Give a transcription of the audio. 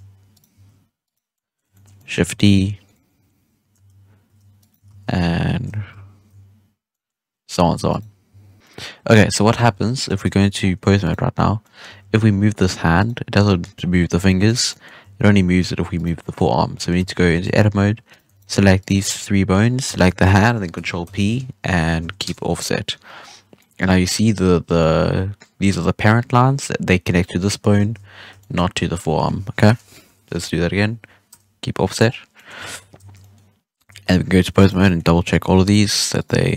Shift D, and so on and so on. Okay, so what happens if we go into pose mode right now? If we move this hand, it doesn't move the fingers. It only moves it if we move the forearm. So we need to go into edit mode, select these 3 bones, select the hand, and then Control P and keep offset. And now you see these are the parent lines. They connect to this bone, not to the forearm. Okay, let's do that again. Keep offset, and we can go to pose mode and double check all of these that they